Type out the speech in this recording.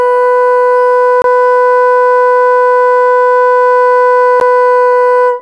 (no speech)